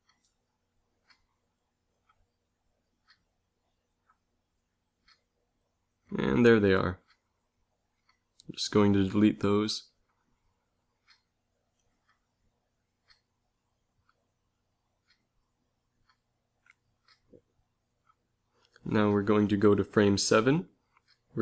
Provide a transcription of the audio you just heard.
And there they are. I'm just going to delete those. Now we're going to go to frame 7.